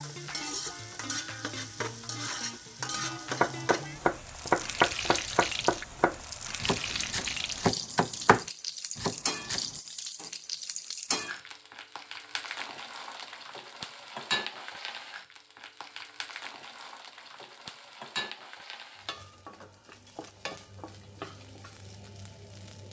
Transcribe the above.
(no speech)